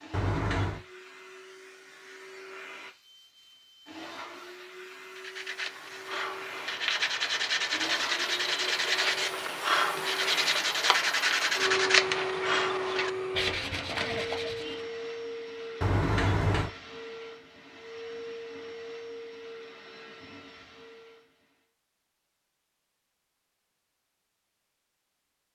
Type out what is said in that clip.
(no speech)